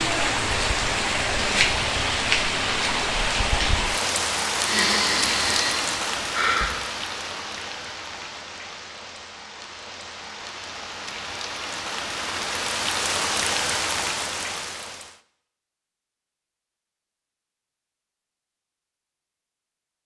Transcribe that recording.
(no speech)